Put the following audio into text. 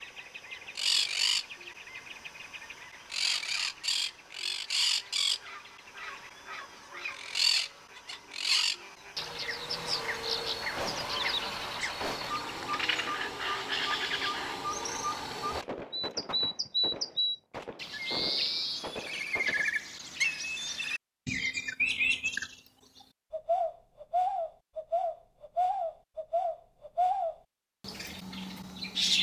(no speech)